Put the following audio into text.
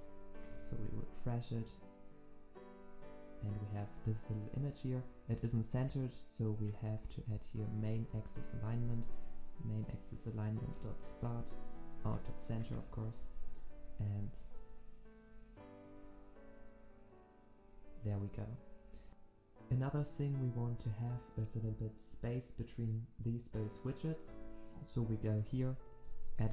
So we refresh it, and we have this little image here. It isn't centered, so we have to add here main axis alignment, main axis alignment dot start, dot center of course, and there we go. Another thing we want to have is a little bit space between these both widgets. So we go here, add